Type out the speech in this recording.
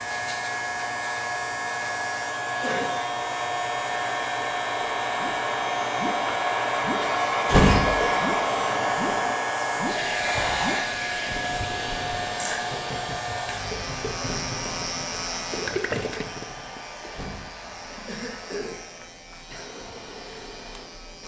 (no speech)